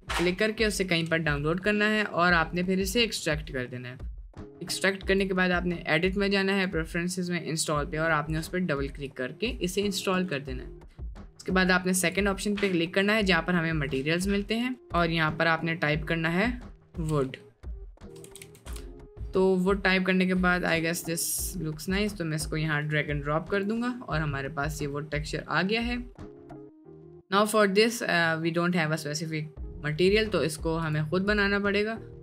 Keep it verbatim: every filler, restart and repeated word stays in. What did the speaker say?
Click करके उसे कहीं पर डाउनलोड करना है और आपने फिर इसे एक्सट्रैक्ट कर देना है। एक्सट्रैक्ट करने के बाद आपने एडिट में जाना है, प्रेफरेंसेस में इंस्टॉल पे, और आपने उस पर डबल क्लिक करके इसे इंस्टॉल कर देना है। उसके बाद आपने सेकंड ऑप्शन पे क्लिक करना है जहाँ पर हमें मटेरियल्स मिलते हैं और यहाँ पर आपने टाइप करना है वुड। तो वुड टाइप करने के बाद I guess this looks nice, तो मैं इसको यहाँ ड्रैग एंड ड्रॉप कर दूंगा और हमारे पास ये वुड टेक्सचर आ गया है। Now for this we don't have a specific material, तो इसको हमें खुद बनाना पड़ेगा।